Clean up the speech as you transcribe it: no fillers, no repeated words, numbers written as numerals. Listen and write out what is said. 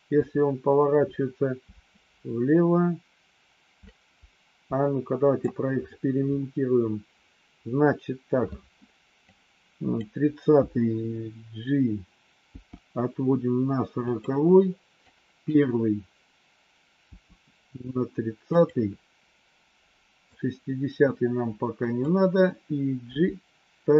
если он поворачивается влево. А ну-ка, давайте проэкспериментируем. Значит так, 30-й G отводим на 40-й, первый на 30-й, 60-й нам пока не надо, и G ставим